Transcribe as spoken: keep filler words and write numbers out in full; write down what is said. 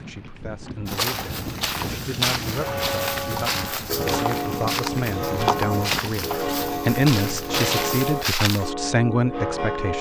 she professed and believed in. She did not exert herself to the utmost to save the thoughtless man from his downward career, and in this she succeeded to her most sanguine expectations.